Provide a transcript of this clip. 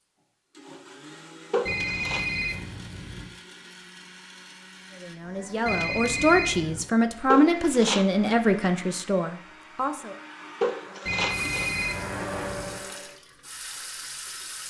Known as yellow or store cheese from its prominent position in every country store. Also